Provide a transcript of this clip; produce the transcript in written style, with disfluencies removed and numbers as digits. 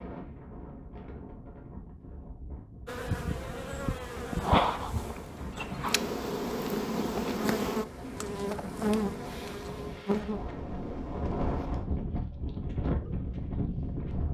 (no speech)